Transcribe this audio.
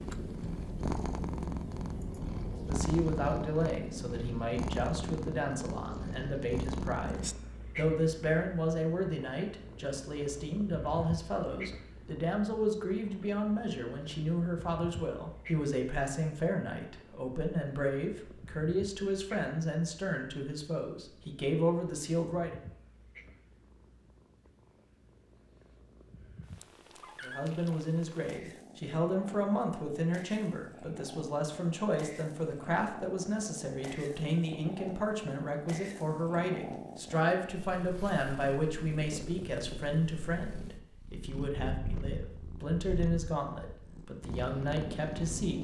Without delay, so that he might joust with the Dansellon, and abate his pride. Though this baron was a worthy knight, justly esteemed of all his fellows, the damsel was grieved beyond measure when she knew her father's will. He was a passing fair knight, open and brave, courteous to his friends, and stern to his foes. He gave over the sealed writing. Her husband was in his grave. She held him for a month within her chamber, but this was less from choice than for the craft that was necessary to obtain the ink and parchment requisite for her writing. Strive to find a plan by which we may speak as friend to friend, if you would have me live. Splintered in his gauntlet, but the young knight kept his seat